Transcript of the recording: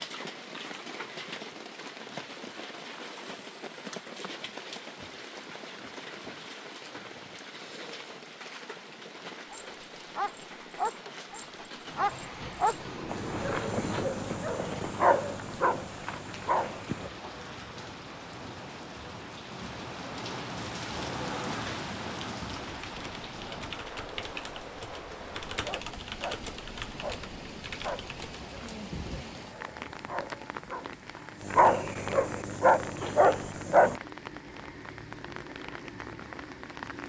(no speech)